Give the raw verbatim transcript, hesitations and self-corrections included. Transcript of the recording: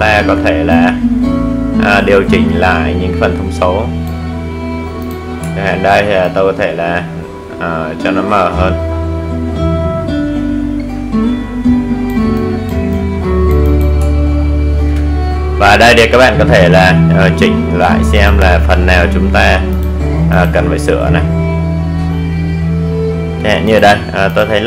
ta có thể là à, điều chỉnh lại những phần thông số. Đây thì tôi có thể là à, cho nó mờ hơn. Và đây thì các bạn có thể là uh, chỉnh lại xem là phần nào chúng ta uh, cần phải sửa này. Như đây uh, tôi thấy